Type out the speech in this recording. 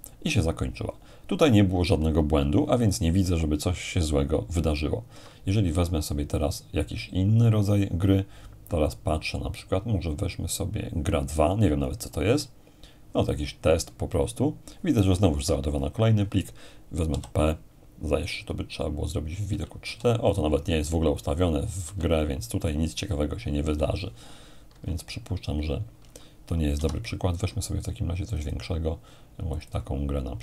I się zakończyła. Tutaj nie było żadnego błędu, a więc nie widzę, żeby coś się złego wydarzyło. Jeżeli wezmę sobie teraz jakiś inny rodzaj gry, teraz patrzę na przykład, może weźmy sobie gra 2, nie wiem nawet co to jest. No to jakiś test po prostu. Widzę, że znowu załadowano kolejny plik. Wezmę P. Jeszcze to by trzeba było zrobić w widoku 3D. O, to nawet nie jest w ogóle ustawione w grę, więc tutaj nic ciekawego się nie wydarzy. Więc przypuszczam, że to nie jest dobry przykład. Weźmy sobie w takim razie coś większego, jakąś taką grę na